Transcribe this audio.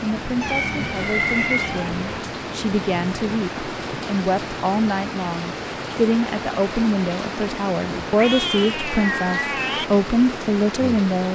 When the princess recovered from her swoon, she began to weep, and wept all night long, sitting at the open window of her tower. The poor deceived princess opened the little window